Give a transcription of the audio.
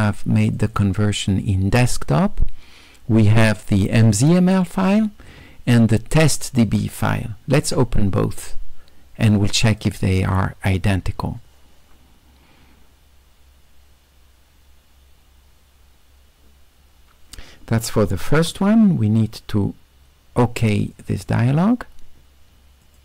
have made the conversion in desktop, we have the MZML file and the testdb file. Let's open both and we'll check if they are identical. That's for the first one. We need to OK this dialog.